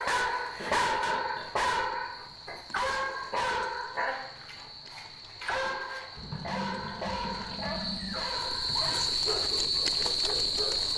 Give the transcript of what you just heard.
(no speech)